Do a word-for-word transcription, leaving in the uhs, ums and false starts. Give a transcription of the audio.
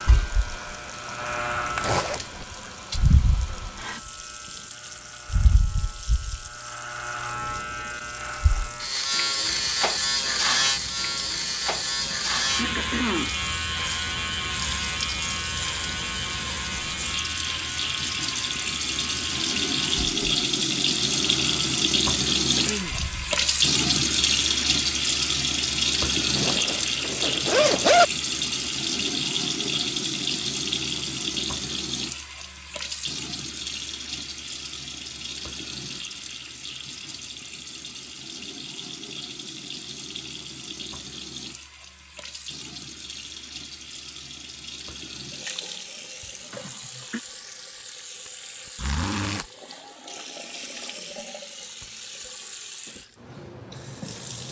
(no speech)